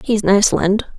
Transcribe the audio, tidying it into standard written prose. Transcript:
He's no slend.